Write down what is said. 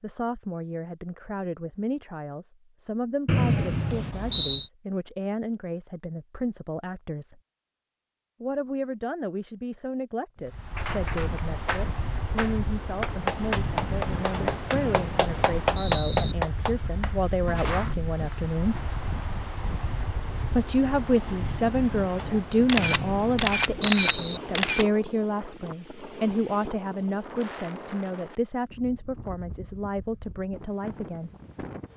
The sophomore year had been crowded with many trials, some of them positive school tragedies, in which Anne and Grace had been the principal actors. "What have we ever done that we should be so neglected?" said David Nesbitt, swinging himself from his motorcycle and landing squarely in front of Grace Harlow and Anne Pearson while they were out walking one afternoon. "But you have with you 7 girls who do know all about the enmity that was buried here last spring, and who ought to have enough good sense to know that this afternoon's performance is liable to bring it to life again.